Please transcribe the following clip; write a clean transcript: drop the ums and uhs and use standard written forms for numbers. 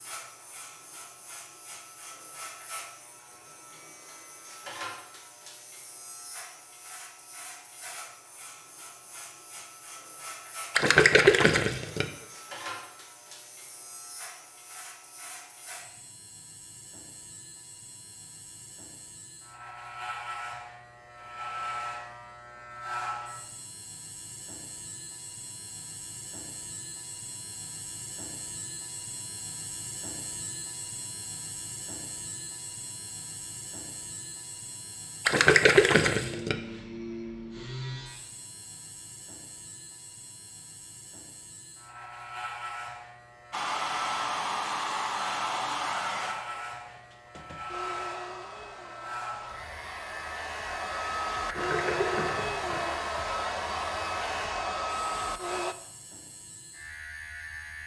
(no speech)